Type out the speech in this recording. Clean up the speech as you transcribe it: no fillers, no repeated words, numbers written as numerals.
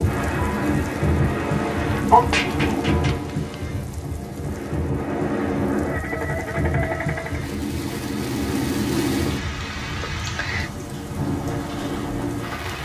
(no speech)